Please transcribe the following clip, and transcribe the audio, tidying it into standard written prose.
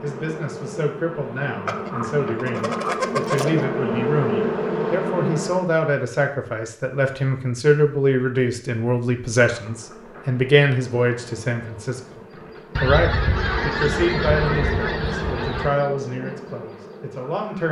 His business was so crippled now, and so deranged, that to leave it would be ruin. Therefore he sold out at a sacrifice that left him considerably reduced in worldly possessions, and began his voyage to San Francisco. Arriving, he perceived by the newspapers that the trial was near its close. It's a long term.